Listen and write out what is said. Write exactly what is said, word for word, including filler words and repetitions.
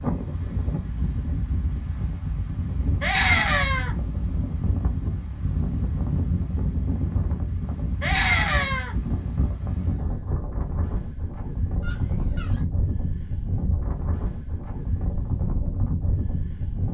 (no speech)